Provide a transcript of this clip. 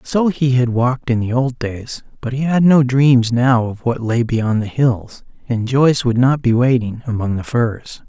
So he had walked in the old days, but he had no dreams now of what lay beyond the hills, and Joyce would not be waiting among the firs.